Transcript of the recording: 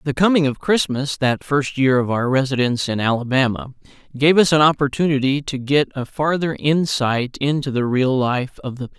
The coming of Christmas, that first year of our residence in Alabama, gave us an opportunity to get a farther insight into the real life of the